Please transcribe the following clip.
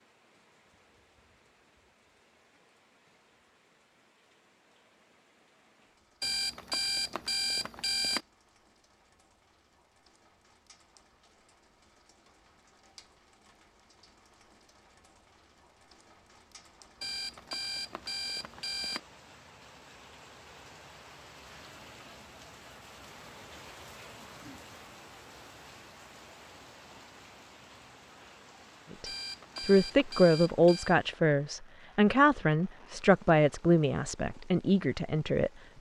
through a thick grove of old Scotch firs, and Catherine, struck by its gloomy aspect, and eager to enter it,